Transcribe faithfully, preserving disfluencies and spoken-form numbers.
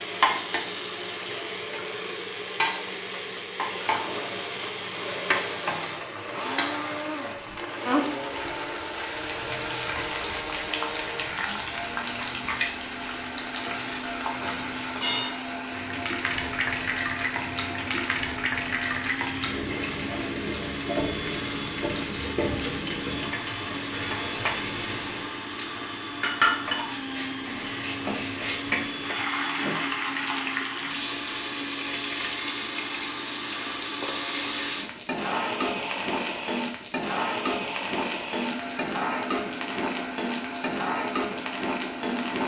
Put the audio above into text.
(no speech)